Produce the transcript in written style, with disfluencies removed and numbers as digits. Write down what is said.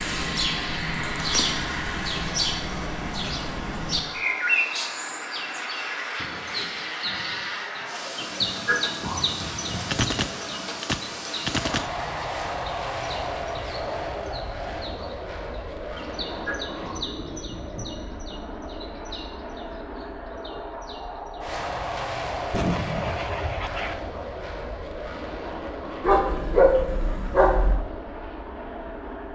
(no speech)